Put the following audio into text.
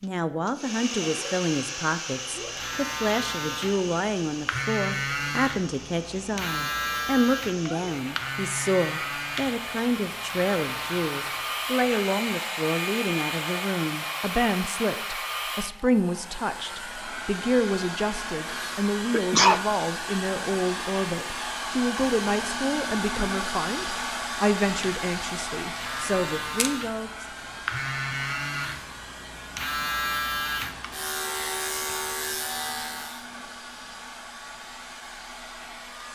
Now, while the hunter was filling his pockets, the flash of a jewel lying on the floor happened to catch his eye, and looking down, he saw that a kind of trail of jewels lay along the floor leading out of the room. A band slipped, a spring was touched, the gear was adjusted, and the wheels revolved in their old orbit. "You will go to night school and become refined?" I ventured anxiously. So the three rogues